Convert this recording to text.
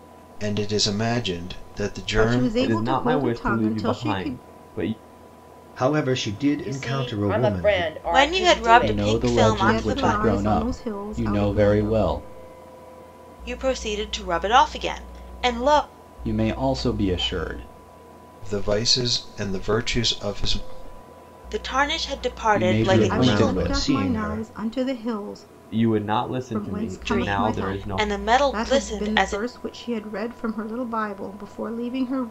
and it is imagined that the germ... It is not my wish to leave you behind, but... However, she did encounter a woman. When you had rubbed a pink film onto the buttons, you know very well. You proceeded to rub it off again, and lo! You may also be assured. The vices and the virtues of his... The tarnish had departed like an eagle seeing her. Unto the hills. You would not listen to me, and now there is no... And the metal glistened as it... That verse which she had read from her little Bible before leaving her